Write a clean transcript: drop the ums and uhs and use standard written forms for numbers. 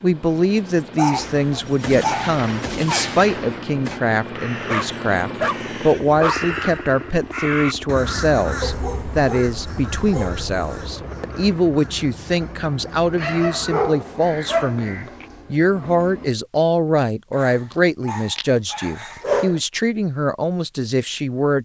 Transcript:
We believed that these things would yet come, in spite of kingcraft and priestcraft, but wisely kept our pet theories to ourselves, that is, between ourselves. Evil which you think comes out of you simply falls from you. Your heart is all right, or I have greatly misjudged you. He was treating her almost as if she were a